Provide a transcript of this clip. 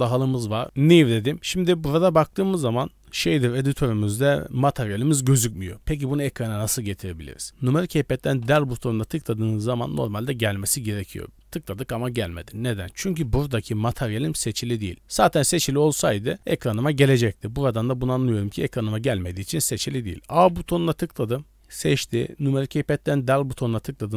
farklı halımız var. New dedim. Şimdi burada baktığımız zaman Shader editörümüzde materyalimiz gözükmüyor. Peki bunu ekrana nasıl getirebiliriz? Numaralı keypad'den del butonuna tıkladığınız zaman normalde gelmesi gerekiyor. Tıkladık ama gelmedi. Neden? Çünkü buradaki materyalim seçili değil. Zaten seçili olsaydı ekranıma gelecekti. Buradan da bunu anlıyorum ki ekranıma gelmediği için seçili değil. A butonuna tıkladım. Seçti. Numaralı keypad'den del butonuna tıkladım